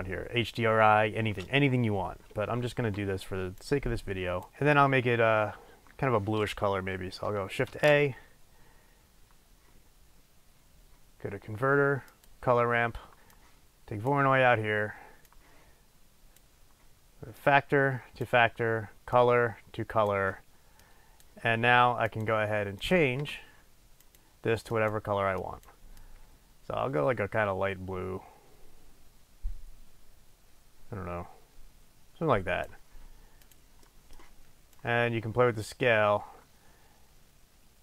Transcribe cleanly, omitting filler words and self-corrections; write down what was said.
here, HDRI, anything you want. But I'm just going to do this for the sake of this video. And then I'll make it kind of a bluish color maybe. So I'll go Shift A, go to Converter, Color Ramp, take Voronoi out here, Factor to Factor, Color to Color, and now I can go ahead and change this to whatever color I want. So I'll go like a kind of light blue. I don't know, something like that. And you can play with the scale.